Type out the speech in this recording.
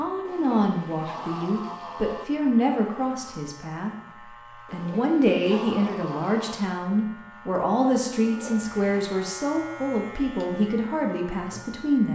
On walked the youth, but fear never crossed his path. And one day he entered a large town, where all the streets and squares were so full of people he could hardly pass between them.